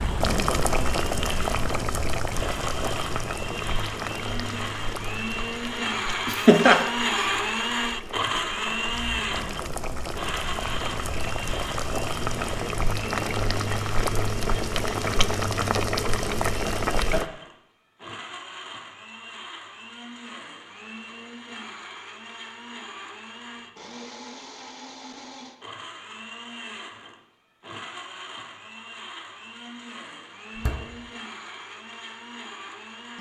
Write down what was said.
(no speech)